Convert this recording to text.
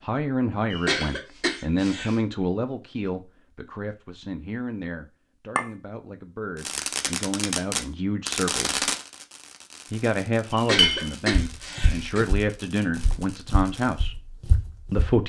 Higher and higher it went, and then coming to a level keel, the craft was sent here and there, darting about like a bird, and going about in huge circles. He got a half holiday from the bank, and shortly after dinner went to Tom's house. The